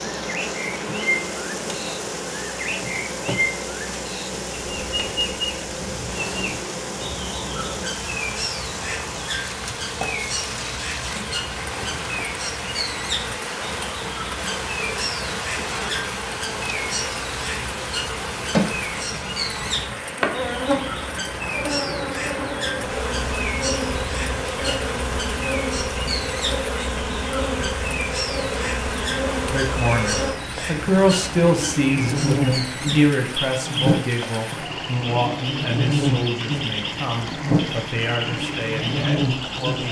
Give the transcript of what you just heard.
The girl still sees the irrepressible giggle and his soldiers may come, but they are to stay ahead.